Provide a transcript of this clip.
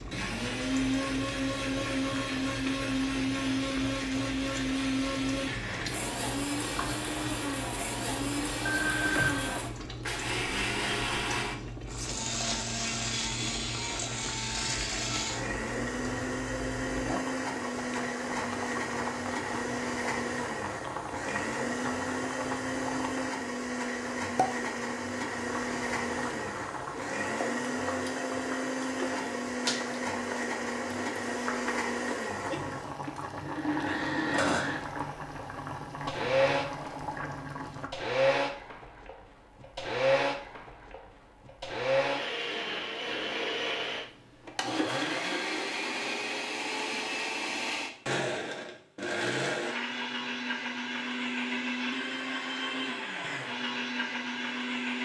(no speech)